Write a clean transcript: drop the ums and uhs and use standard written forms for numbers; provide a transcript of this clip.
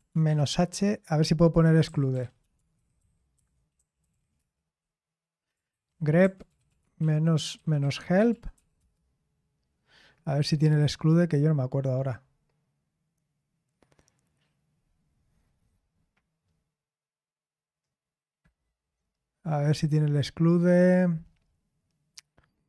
menos H, a ver si puedo poner exclude. grep menos help. A ver si tiene el exclude, que yo no me acuerdo ahora. A ver si tiene el exclude.